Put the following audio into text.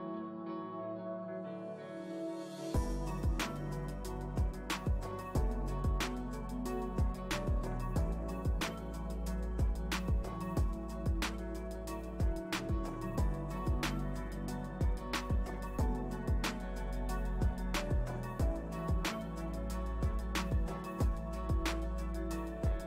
(no speech)